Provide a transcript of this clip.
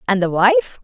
And the wife?